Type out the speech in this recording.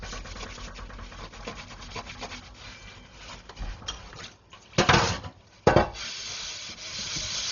(no speech)